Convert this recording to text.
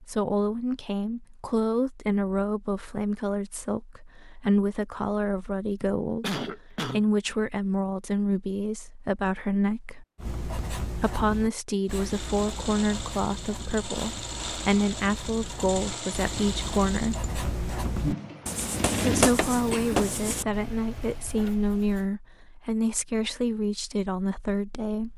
So Olwen came, clothed in a robe of flame-colored silk, and with a collar of ruddy gold, in which were emeralds and rubies, about her neck. Upon the steed was a 4-cornered cloth of purple, and an apple of gold was at each corner. But so far away was it that at night it seemed no nearer, and they scarcely reached it on the 3rd day.